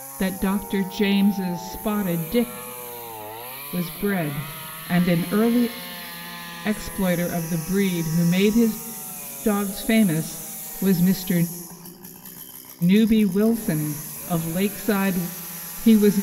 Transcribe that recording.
that Dr. James's Spotted Dick was bred, and an early exploiter of the breed who made his dogs famous was Mr. Newby Wilson of Lakeside. He was